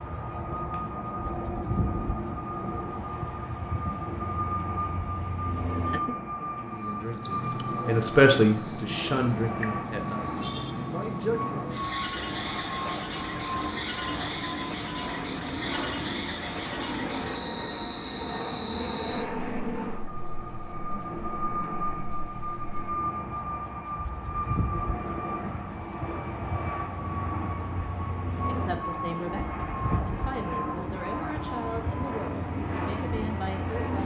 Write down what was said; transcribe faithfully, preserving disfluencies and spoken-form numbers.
And especially to shun drinking at night. My judgment. Except the same Rebecca. And finally, was there ever a child in the world who could make a man buy silver?